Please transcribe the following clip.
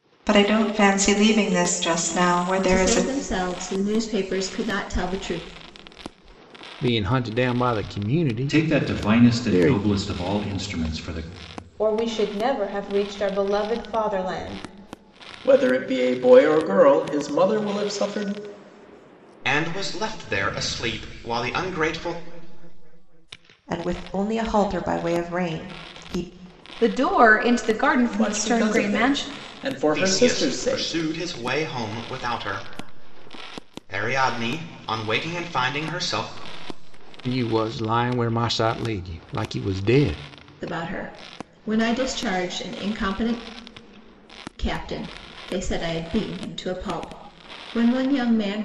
But I don't fancy leaving this just now, where there is a... themselves, the newspapers could not tell the truth. Being hunted down by the community. Take that divinest and noblest of all instruments for the... Or we should never have reached our beloved fatherland. Whether it be a boy or girl, his mother will have suffered... and was left there asleep, while the ungrateful... And with only a halter by way of rein, he... The door into the garden from the stern grey mansion. And for her sister's sake pursued his way home without her. Ariadne, on waking and finding herself... You was lying where my sight laid you, like you was dead. About her. When I discharged an incompetent captain, they said I had beaten him to a pulp. When one young man